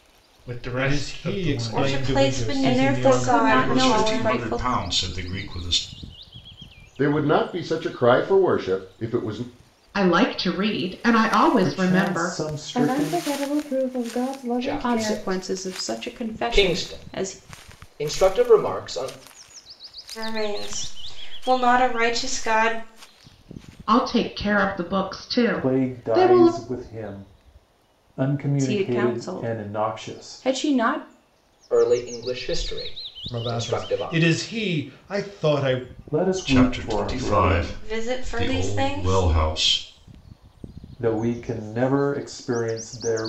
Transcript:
with the rest of the explained to Odysseus. And therefore God could not know 1,500 pounds, said the Greek with a... There would not be such a cry for worship if it was... I like to read, and I always remember an unforgettable proof of God's loving consequences of such a confession. Kingston. As instructive remarks on... remains. Will not a righteous God... I'll take care of the books, too. Plague dies with him. Uncommunicated and innoxious. Had she not? Early English history. It is he. I thought I... Let us Chapter 25. Visit for the these things? Well House. Though we can never experience their